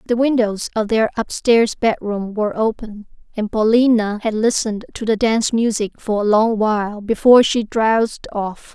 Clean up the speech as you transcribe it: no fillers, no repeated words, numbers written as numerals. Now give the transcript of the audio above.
The windows of their upstairs bedroom were open, and Paulina had listened to the dance music for a long while before she drowsed off.